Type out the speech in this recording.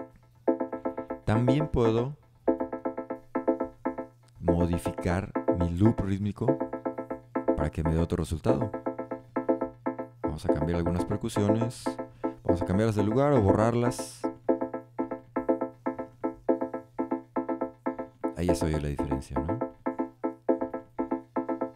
También puedo modificar mi loop rítmico para que me dé otro resultado. Vamos a cambiar algunas percusiones, vamos a cambiarlas de lugar o borrarlas. Ahí ya se oye la diferencia, ¿no?